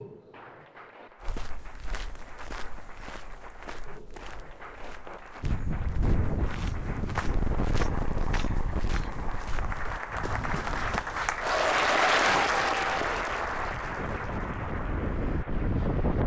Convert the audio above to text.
(no speech)